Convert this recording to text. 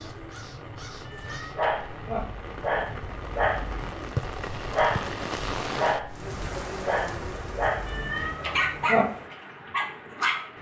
(no speech)